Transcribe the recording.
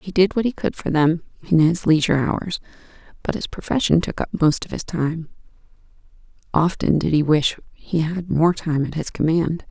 He did what he could for them in his leisure hours, but his profession took up most of his time. Often did he wish he had more time at his command.